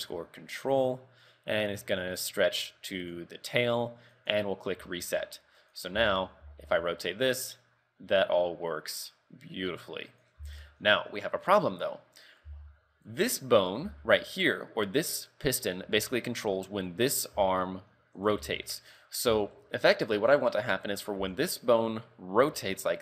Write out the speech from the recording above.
Control, and it's going to stretch to the tail, and we'll click reset. So now if I rotate this, that all works beautifully. Now we have a problem though. This bone right here, or this piston, basically controls when this arm rotates. So effectively what I want to happen is for when this bone rotates like